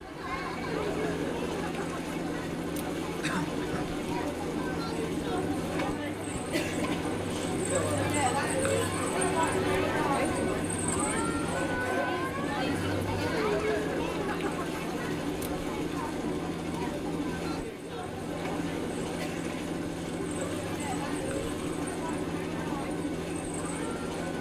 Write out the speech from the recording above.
(no speech)